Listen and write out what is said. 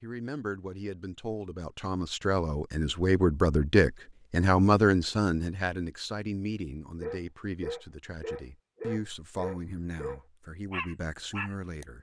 He remembered what he had been told about Tom Ostrello and his wayward brother Dick, and how mother and son had had an exciting meeting on the day previous to the tragedy. No use of following him now, for he will be back sooner or later.